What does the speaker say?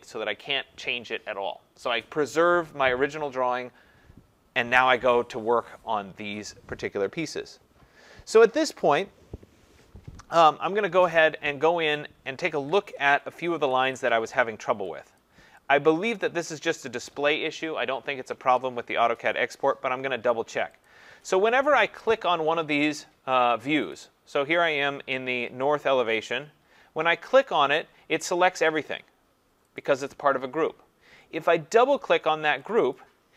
so that I can't change it at all. So I preserve my original drawing, and now I go to work on these particular pieces. So at this point, I'm going to go ahead and go in and take a look at a few of the lines that I was having trouble with. I believe that this is just a display issue. I don't think it's a problem with the AutoCAD export, but I'm going to double check. So whenever I click on one of these views, so here I am in the north elevation, when I click on it, it selects everything because it's part of a group. If I double click on that group,